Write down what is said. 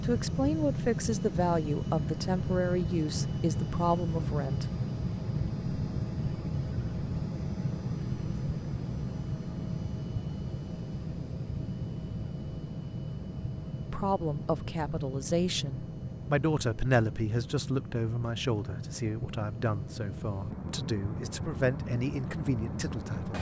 To explain what fixes the value of the temporary use is the problem of rent. Problem of capitalization. My daughter Penelope has just looked over my shoulder to see what I have done so far. To do is to prevent any inconvenient tittle-tattle.